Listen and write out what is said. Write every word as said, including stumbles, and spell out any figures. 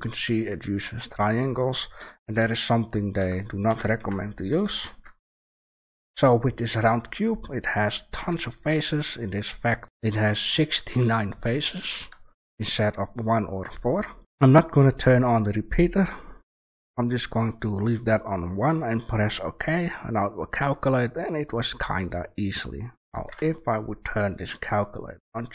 You can see it uses triangles, and that is something they do not recommend to use. So with this round cube, it has tons of faces. In this fact, it has sixty-nine faces instead of one or four. I'm not going to turn on the repeater. I'm just going to leave that on one and press OK, and now it will calculate, and it was kinda easily. Now if I would turn this calculator on,